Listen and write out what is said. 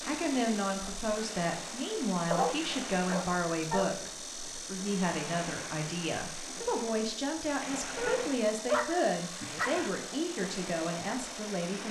Agamemnon proposed that, meanwhile, he should go and borrow a book, for he had another idea. The boys jumped out as quickly as they could. They were eager to go and ask the lady for